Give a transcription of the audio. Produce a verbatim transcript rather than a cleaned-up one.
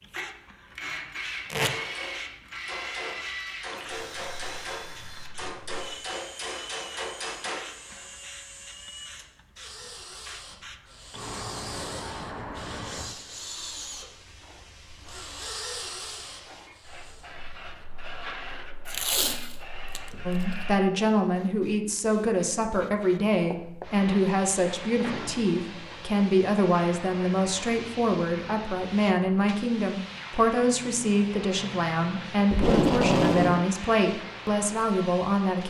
That a gentleman who eats so good a supper every day, and who has such beautiful teeth, can be otherwise than the most straightforward, upright man in my kingdom. Porthos received the dish of lamb, and put a portion of it on his plate, less valuable on that occasion